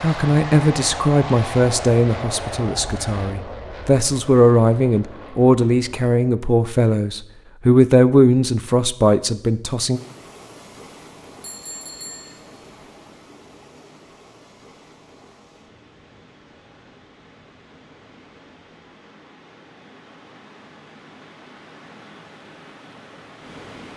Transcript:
How can I ever describe my first day in the hospital at Scutari? Vessels were arriving and orderlies carrying the poor fellows, who with their wounds and frostbites had been tossing.